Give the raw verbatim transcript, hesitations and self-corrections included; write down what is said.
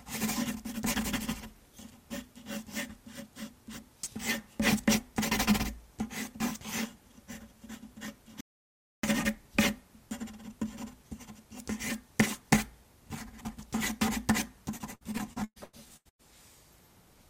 (no speech)